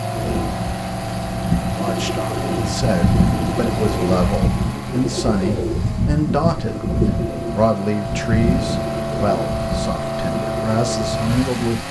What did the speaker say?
Much darker than said, but it was level and sunny and dotted with broad-leaved trees, well, soft tender grasses mingled with